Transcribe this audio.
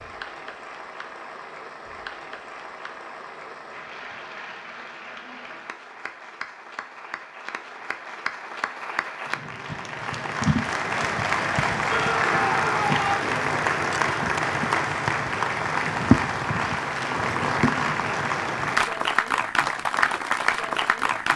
(no speech)